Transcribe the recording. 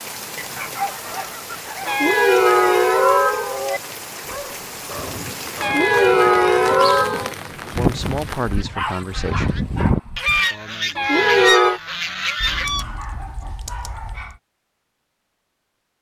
Form small parties for conversation.